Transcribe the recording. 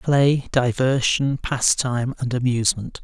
play, diversion, pastime and amusement.